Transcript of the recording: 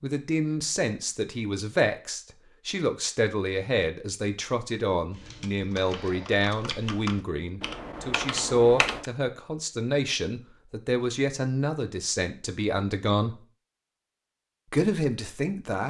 With a dim sense that he was vexed, she looked steadily ahead as they trotted on near Melbury Down and Wingreen, till she saw, to her consternation, that there was yet another descent to be undergone. "Good of him to think that,"